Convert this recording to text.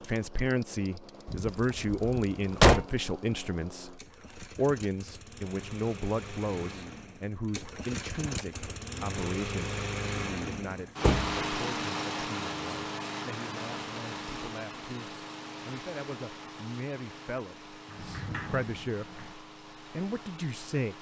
Transparency is a virtue only in artificial instruments, organs in which no blood flows and whose intrinsic operation is not itself a portion of human life. And he laughed, people laughed too. And he said I was a merry fellow, cried the sheriff. And what did you say?